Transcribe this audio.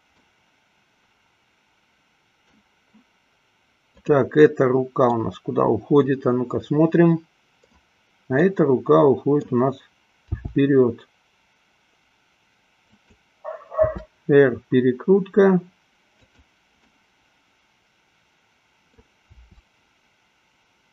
Так, эта рука у нас куда уходит? А ну-ка смотрим. А эта рука уходит у нас вперед. R перекрутка.